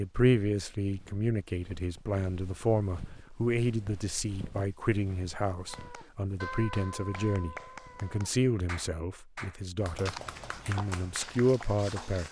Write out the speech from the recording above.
He had previously communicated his plan to the former, who aided the deceit by quitting his house under the pretense of a journey, and concealed himself, with his daughter, in an obscure part of Paris.